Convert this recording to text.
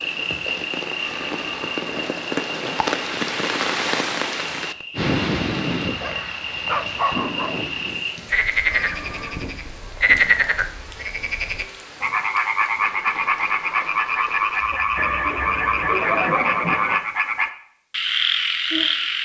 (no speech)